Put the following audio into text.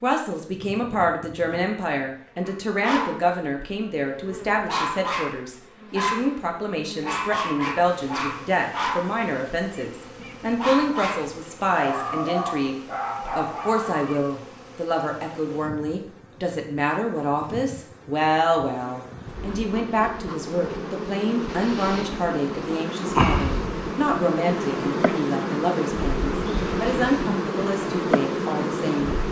Brussels became a part of the German Empire, and a tyrannical governor came there to establish his headquarters, issuing proclamations threatening the Belgians with death for minor offenses, and filling Brussels with spies and intrigue. "Of course I will," the lover echoed warmly. "Does it matter what office? Well, well." And he went back to his work with the plain, unvarnished heartache of the anxious father, not romantic and greedy like the lover's plans, but as uncomfortable as toothache all the same.